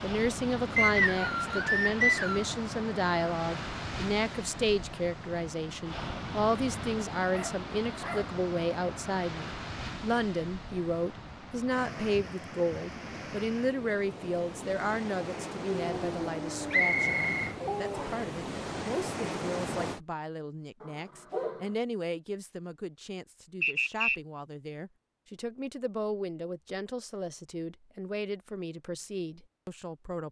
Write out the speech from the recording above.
the nursing of a climax, the tremendous omissions in the dialogue, the knack of stage characterization, all these things are in some inexplicable way outside me. London, he wrote, is not paved with gold, but in literary fields there are nuggets to be had by the lightest scratching. That's part of it. Most of the girls like to buy little knickknacks, and anyway, it gives them a good chance to do their shopping while they're there. She took me to the bow window with gentle solicitude and waited for me to proceed. Social prototype.